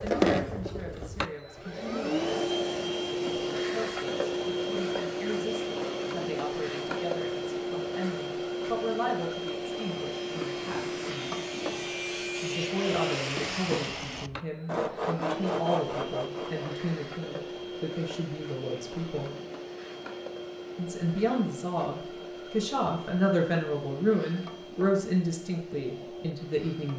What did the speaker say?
The northwestern spirit of Assyria was continually advancing against their forces, which proved irresistible that they operated together against a common enemy, but were liable to be extinguished when attacked simultaneously. Jehoiada made a covenant between him and between all the people, and between the king, that they should be the Lord's people. And beyond Zah, Kishaf, another venerable ruin, rose indistinctly into the evening